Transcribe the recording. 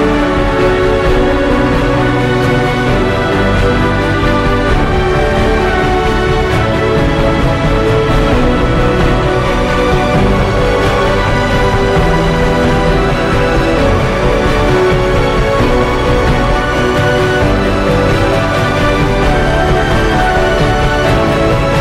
(no speech)